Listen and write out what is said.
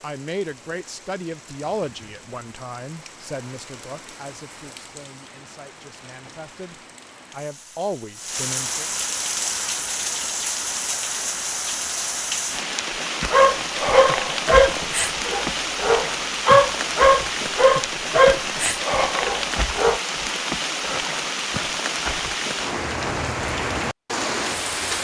"I made a great study of theology at one time," said Mr. Brooke, as if to explain the insight just manifested. "I have always been interested."